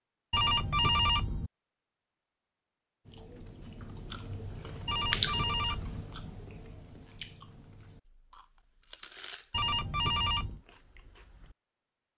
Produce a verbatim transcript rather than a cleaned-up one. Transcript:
(no speech)